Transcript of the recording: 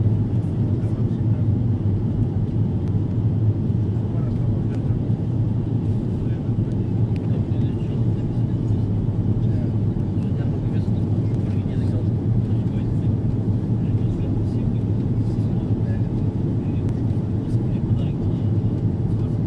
(no speech)